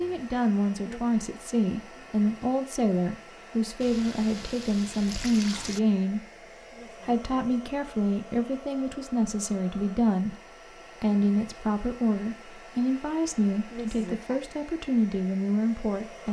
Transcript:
Seeing it done once or twice at sea, and an old sailor, whose favour I had taken some pains to gain, had taught me carefully everything which was necessary to be done, and in its proper order, and advised me to take the first opportunity when we were in port